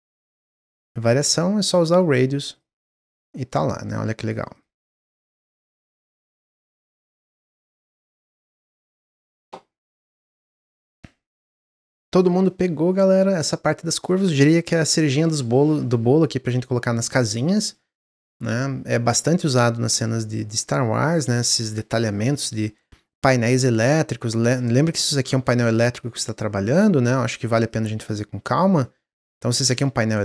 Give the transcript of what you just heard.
Variação é só usar o radius e tá lá, né? Olha que legal. Todo mundo pegou, galera, essa parte das curvas. Eu diria que é a cerejinha do bolo aqui pra gente colocar nas casinhas, né? É bastante usado nas cenas de Star Wars, né? Esses detalhamentos de painéis elétricos. Lembra que isso aqui é um painel elétrico que você está trabalhando, né? Eu acho que vale a pena a gente fazer com calma. Então, se esse aqui é um painel